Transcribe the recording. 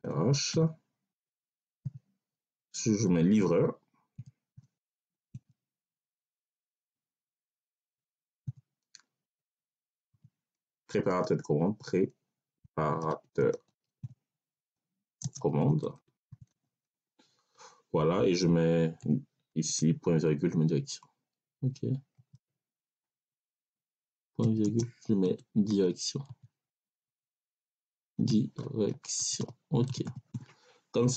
RH. Je mets livreur. Préparateur de commande, préparateur commande. Voilà, et je mets ici point virgule, je mets direction. Ok. Point virgule, je mets direction. Direction. Ok. Comme ça.